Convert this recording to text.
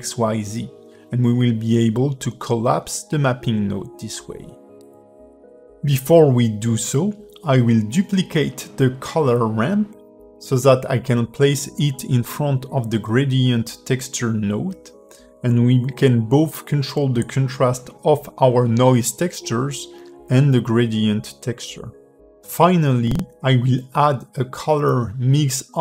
XYZ, and we will be able to collapse the mapping node this way. Before we do so, I will duplicate the color ramp so that I can place it in front of the gradient texture node, and we can both control the contrast of our noise textures and the gradient texture. Finally, I will add a color mix